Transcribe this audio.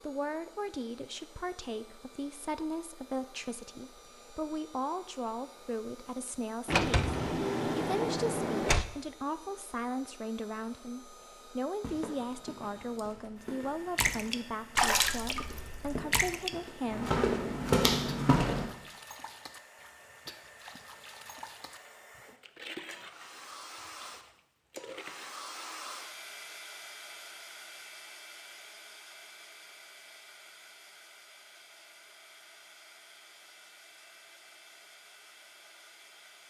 The word or deed should partake of the suddenness of electricity, but we all drawled through it at a snail's pace. He finished his speech, and an awful silence reigned around him. No enthusiastic ardor welcomed the well-loved Bundy back to his club, and comforted him with hands on him.